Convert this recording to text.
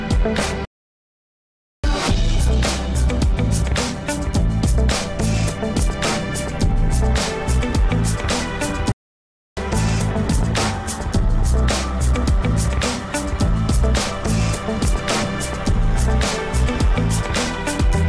(no speech)